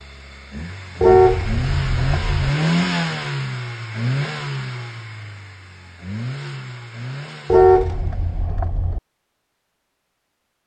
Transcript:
(no speech)